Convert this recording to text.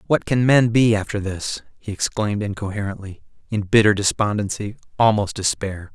"What can men be after this?" he exclaimed incoherently, in bitter despondency, almost despair.